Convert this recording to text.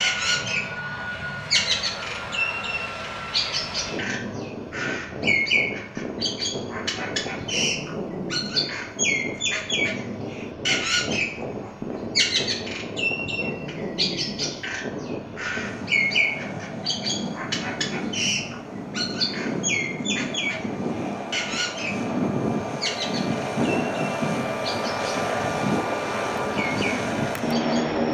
(no speech)